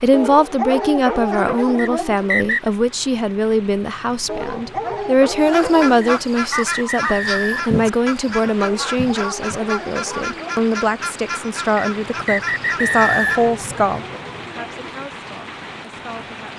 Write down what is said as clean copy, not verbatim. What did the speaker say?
It involved the breaking up of our own little family, of which she had really been the house band, the return of my mother to my sisters at Beverly, and my going to board among strangers as other girls did. On the black sticks and straw under the cliff, we saw a whole skull. Perhaps a cow's skull. A skull perhaps